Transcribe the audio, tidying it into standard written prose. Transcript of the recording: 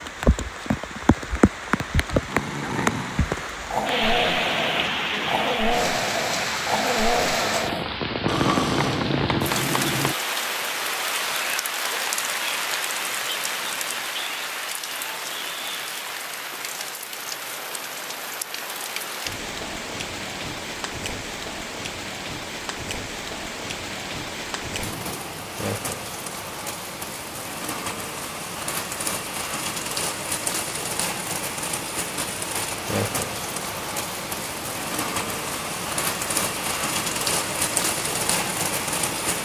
(no speech)